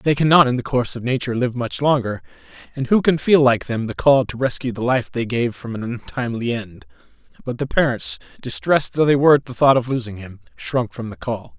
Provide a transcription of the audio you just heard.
They cannot in the course of nature live much longer, and who can feel like them the call to rescue the life they gave from an untimely end? But the parents, distressed though they were at the thought of losing him, shrunk from the call.